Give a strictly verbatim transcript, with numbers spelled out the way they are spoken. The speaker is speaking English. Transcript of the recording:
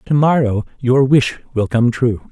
Tomorrow, your wish will come true.